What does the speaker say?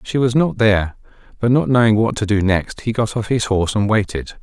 She was not there, but not knowing what to do next, he got off his horse and waited.